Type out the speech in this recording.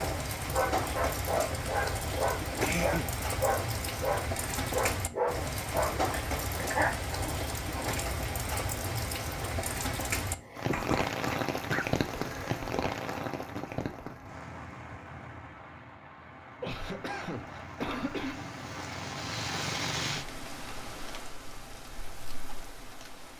(no speech)